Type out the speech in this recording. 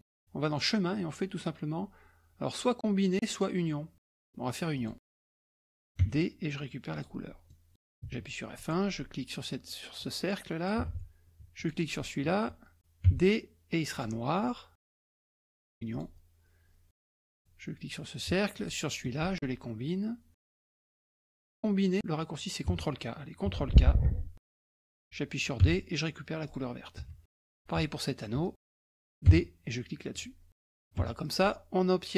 On va dans chemin et on fait tout simplement, alors soit combiné, soit union. On va faire union. D et je récupère la couleur. J'appuie sur F1, je clique sur ce cercle là, je clique sur celui-là, D et il sera noir. Union. Je clique sur ce cercle, sur celui-là, je les combine. Combiner, le raccourci c'est CTRL-K. Allez, CTRL-K. J'appuie sur D et je récupère la couleur verte. Pareil pour cet anneau. D et je clique là-dessus. Voilà, comme ça, on obtient